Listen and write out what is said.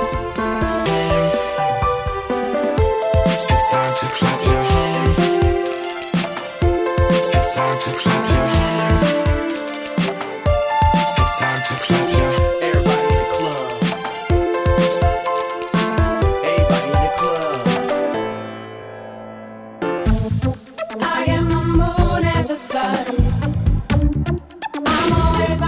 (no speech)